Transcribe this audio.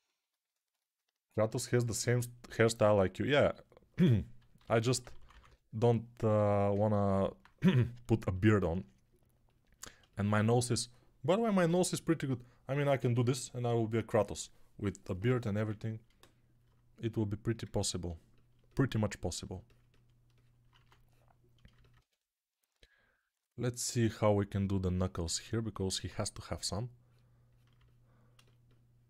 Kratos has the same hairstyle like you. Yeah, I just don't wanna put a beard on. And my nose is... By the way, my nose is pretty good. I mean, I can do this and I will be a Kratos. With a beard and everything. It will be pretty possible. Pretty much possible. Let's see how we can do the Knuckles here, because he has to have some.